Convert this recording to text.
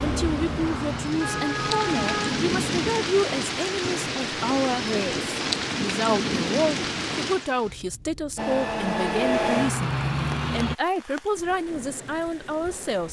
to remove your troops and honor to give us regard you as enemies of our race. Without a word, he put out his stethoscope and began to listen. And I propose running this island ourselves